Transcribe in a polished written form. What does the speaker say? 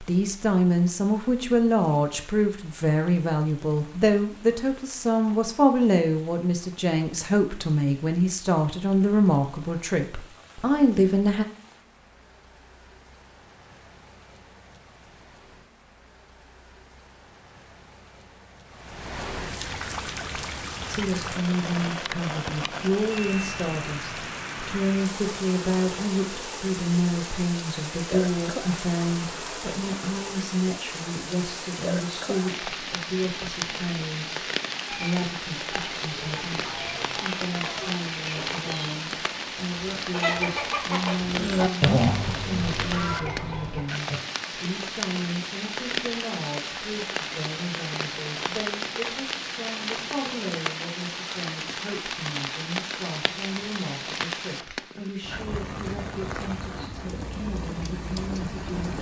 These diamonds, some of which were large, proved very valuable, though the total sum was far below what Mr. Jenks hoped to make when he started on the remarkable trip. "I live in the He was finding covered with glory and stardust, turning quickly about, he looked through the narrow panes of the door and found that my eyes naturally rested on the suite of the opposite carriage. The lavatory kitchen cabin, something like silent around, and a rugby with one opportunity label on the bed. These diamonds, some of which were large, proved very valuable, though the total sum was far below what Mr. Jenks hoped to make when he started on the remarkable trip. "Are you sure he won't be tempted to take care what he came in to do?"